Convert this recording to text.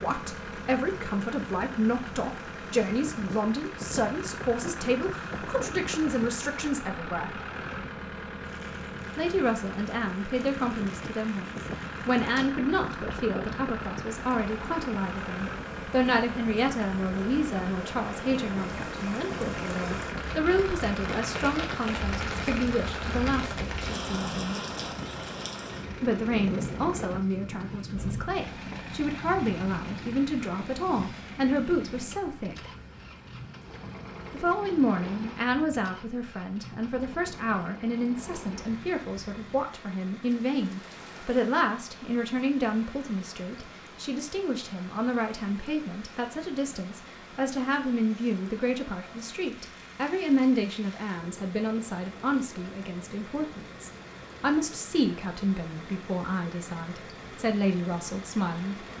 What? Every comfort of life knocked off? Journeys, London, servants, horses, table, contradictions and restrictions everywhere. Lady Russell and Anne paid their compliments to their mates, when Anne could not but feel that Uppercross was already quite alive again. Though neither Henrietta nor Louisa nor Charles Hayter nor Captain Wentworth were there, the room presented as strong a contrast as could be wished to the last day she had seen of him. But the rain was also a mere trifle to Mrs. Clay. She would hardly allow it even to drop at all, and her boots were so thick. The following morning, Anne was out with her friend, and for the first hour in an incessant and fearful sort of watch for him in vain. But at last, in returning down Pulteney Street, she distinguished him on the right-hand pavement at such a distance as to have him in view the greater part of the street. Every emendation of Anne's had been on the side of honesty against importance. "I must see Captain Benwick before I decide," said Lady Russell, smiling.